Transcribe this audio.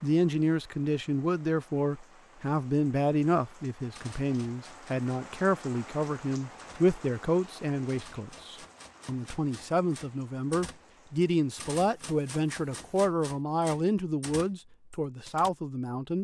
The engineer's condition would therefore have been bad enough if his companions had not carefully covered him with their coats and waistcoats. On the 27th of November, Gideon Spilett, who had ventured a quarter of a mile into the woods toward the south of the mountain,